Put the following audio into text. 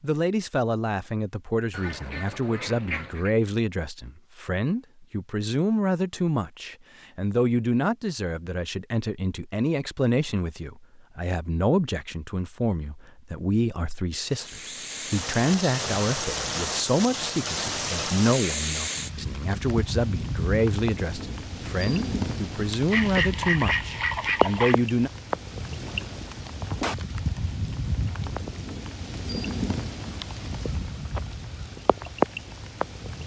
The ladies fell a-laughing at the porter's reasoning, after which Zobeide gravely addressed him. "Friend, you presume rather too much, and though you do not deserve that I should enter into any explanation with you, I have no objection to inform you that we are 3 sisters, who transact our affairs with so much secrecy that no one knows." After which Zobeide gravely addressed him. "Friend, you presume rather too much, and though you do not..."